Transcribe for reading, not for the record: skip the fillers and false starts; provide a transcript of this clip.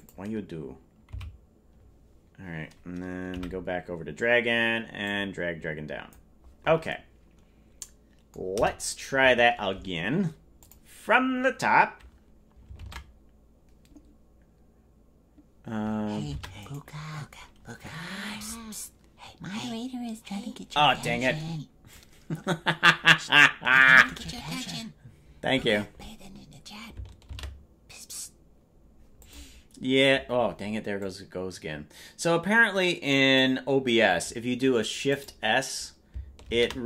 What you do? Alright, and then go back over to Dragon and drag Dragon down. Okay. Let's try that again. From the top. Hey, Puka. Hey, moderator is trying to get your attention. Dang it. Get your attention. Thank you. Pay attention to chat. Psst. Yeah. Oh, dang it. There it goes again. So apparently in OBS, if you do a Shift S, it